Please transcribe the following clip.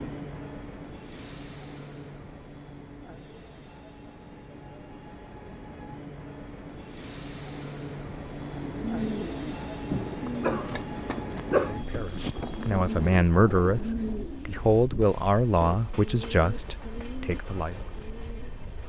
Now if a man murdereth, behold, will our law, which is just, take the life?